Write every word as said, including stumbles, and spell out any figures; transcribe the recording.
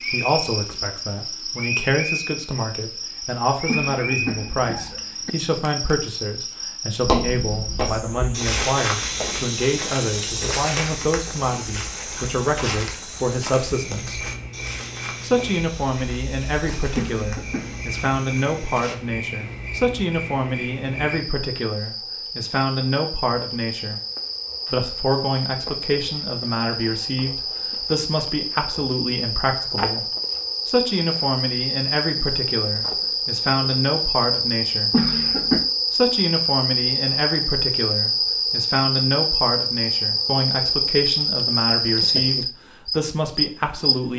He also expects that, when he carries his goods to market, and offers them at a reasonable price, he shall find purchasers, and shall be able, by the money he acquires, to engage others to supply him with those commodities which are requisite for his subsistence. Such a uniformity in every particular is found in no part of nature. Such a uniformity in every particular is found in no part of nature. But if the foregoing explication of the matter be received, this must be absolutely impracticable. Such a uniformity in every particular is found in no part of nature. Such a uniformity in every particular is found in no part of nature. If the foregoing explication of the matter be received, this must be absolutely